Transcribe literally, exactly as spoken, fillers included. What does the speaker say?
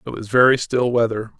It was very still weather.